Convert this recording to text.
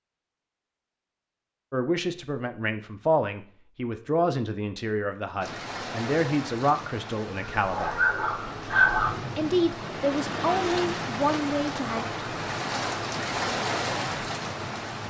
Burr wishes to prevent rain from falling, he withdraws into the interior of the hut, and there heats a rock crystal in a calabash. Indeed, there was only one way to have it.